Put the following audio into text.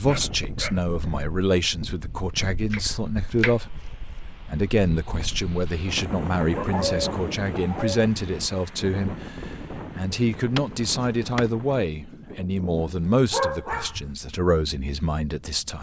Voschicks know of my relations with the Korchagins, thought Nekhludov. And again the question whether he should not marry Princess Korchagin presented itself to him, and he could not decide it either way, any more than most of the questions that arose in his mind at this time.